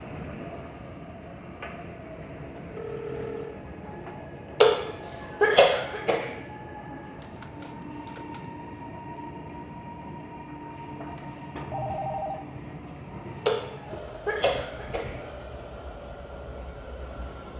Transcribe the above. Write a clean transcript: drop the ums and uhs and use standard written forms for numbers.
(no speech)